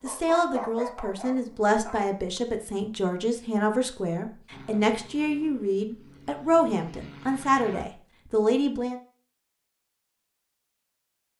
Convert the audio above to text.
The sale of the girl's person is blessed by a bishop at St. George's, Hanover Square, and next year you read at Roehampton on Saturday. The Lady Blanche